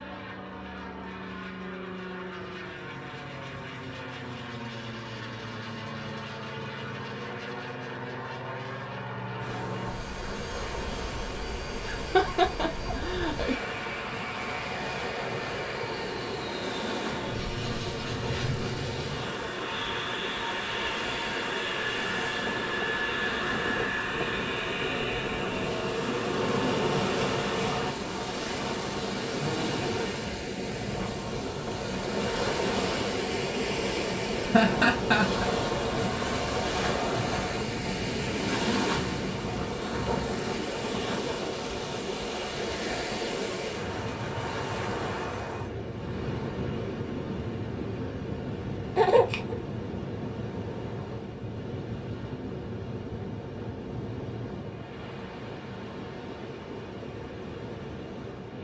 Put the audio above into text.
(no speech)